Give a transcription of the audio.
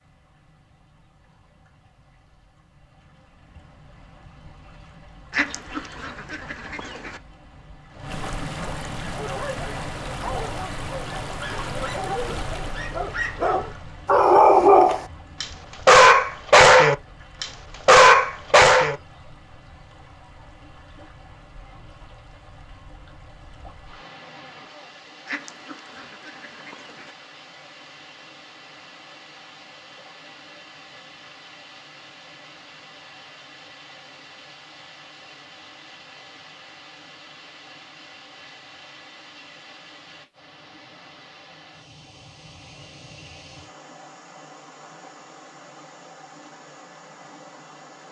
(no speech)